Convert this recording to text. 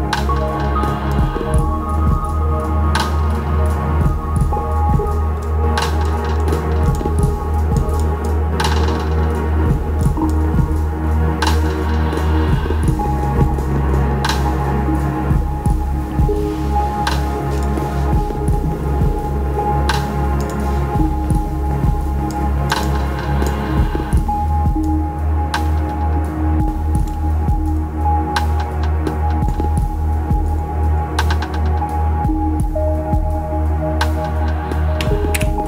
(no speech)